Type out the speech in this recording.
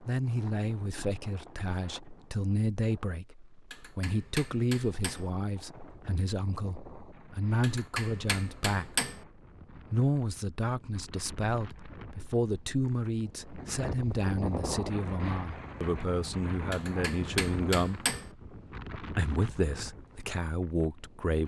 Then he lay with Fakir Taj till near daybreak, when he took leave of his wives and his uncle, and mounted Kurajand's back. Nor was the darkness dispelled before the two Marids set him down in the city of Oman. Of a person who hadn't any chewing gum. And with this, the cow walked gravely